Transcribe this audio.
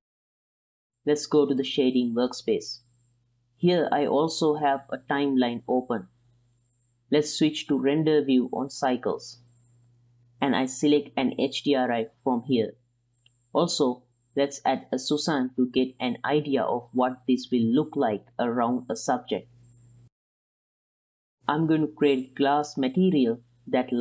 Let's go to the shading workspace. Here I also have a timeline open. Let's switch to render view on cycles. And I select an HDRI from here. Also, let's add a Susan to get an idea of what this will look like around a subject. I'm going to create glass material that